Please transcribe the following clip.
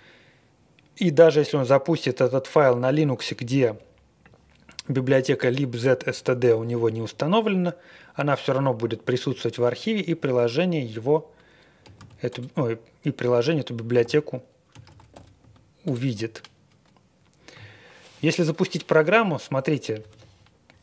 И даже если он запустит этот файл на Linux, где библиотека libzstd у него не установлена, она все равно будет присутствовать в архиве, и приложение эту библиотеку увидит. Если запустить программу, смотрите,